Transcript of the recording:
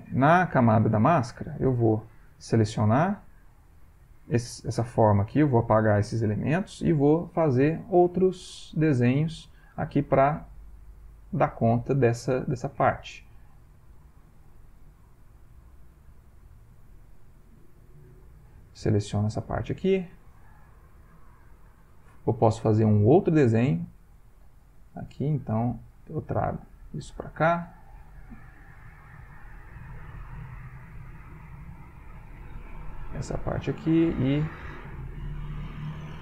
Na camada da máscara, eu vou selecionar essa forma aqui, eu vou apagar esses elementos e vou fazer outros desenhos aqui para dar conta dessa parte. Seleciono essa parte aqui. Eu posso fazer um outro desenho aqui, então eu trago isso para cá. Essa parte aqui e